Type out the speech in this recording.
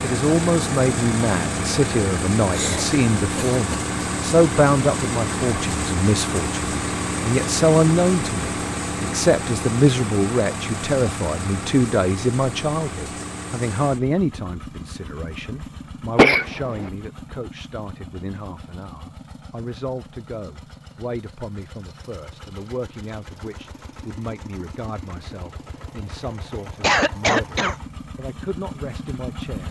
It has almost made me mad to sit here overnight and seeing before me, so bound up with my fortunes and misfortunes, and yet so unknown to me, except as the miserable wretch who terrified me 2 days in my childhood. Having hardly any time for consideration, my watch showing me that the coach started within half an hour, I resolved to go, weighed upon me from the first, and the working out of which would make me regard myself in some sort of murder. But I could not rest in my chair